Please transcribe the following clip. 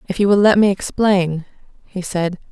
"If you will let me explain," he said,